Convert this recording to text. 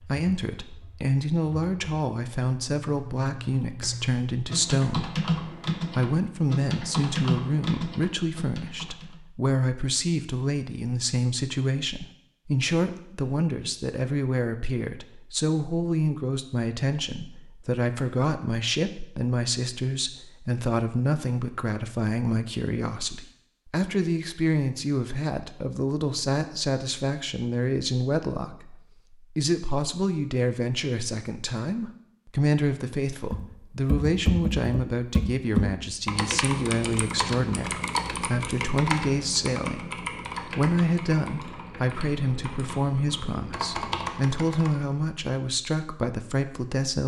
I entered, and in a large hall I found several black eunuchs turned into stone. I went from thence into a room richly furnished, where I perceived a lady in the same situation. In short, the wonders that everywhere appeared so wholly engrossed my attention that I forgot my ship and my sisters and thought of nothing but gratifying my curiosity. After the experience you have had of the little satisfaction there is in wedlock, is it possible you dare venture a second time? Commander of the Faithful, the relation which I am about to give your Majesty is singularly extraordinary. After 20 days' sailing, when I had done, I prayed him to perform his promise, and told him how much I was struck by the frightful desolation